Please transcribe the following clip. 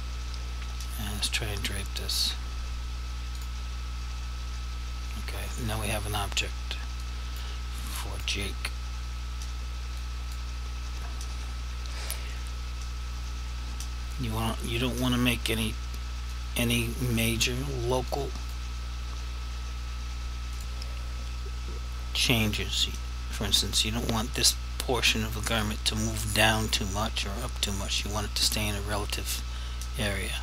And let's try and drape this. Okay, now we have an object for Jake. You don't want to make any major local changes. For instance, you don't want this portion of the garment to move down too much or up too much. You want it to stay in a relative area.